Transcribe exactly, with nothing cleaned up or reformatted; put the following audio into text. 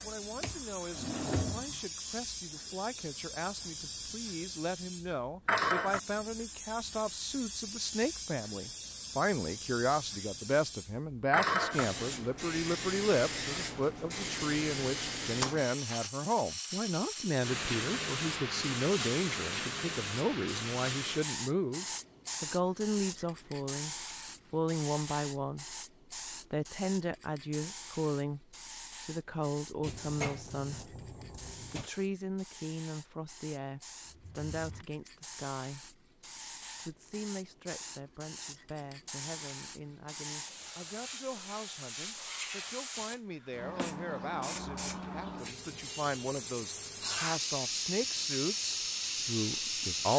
What I want to know is, why should Crespi the flycatcher ask me to please let him know if I found any cast-off suits of the snake family? Finally, curiosity got the best of him, and back he scampered, lipperty-lipperty-lip, to the foot of the tree in which Jenny Wren had her home. Why not? Demanded Peter, for he could see no danger and could think of no reason why he shouldn't move. The golden leaves are falling, falling one by one, their tender adieu calling to the cold autumnal sun. The trees in the keen and frosty air stand out against the sky. 'Twould seem they stretch their branches bare to heaven in agony. I've got to go house hunting, but you'll find me there or hereabouts if it happens that you find one of those cast-off snake suits. Who is all